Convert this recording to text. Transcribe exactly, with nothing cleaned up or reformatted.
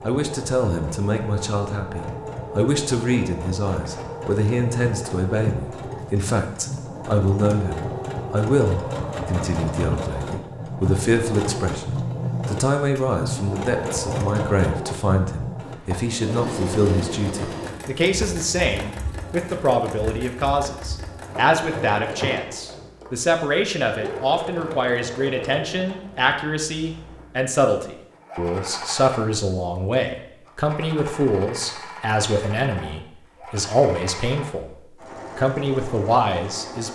I wish to tell him to make my child happy. I wish to read in his eyes whether he intends to obey me. In fact, I will know him. I will, continued the old lady, with a fearful expression. The time may rise from the depths of my grave to find him, if he should not fulfill his duty. The case is the same with the probability of causes, as with that of chance. The separation of it often requires great attention, accuracy, and subtlety. Fools suffers a long way. Company with fools, as with an enemy, is always painful. Company with the wise is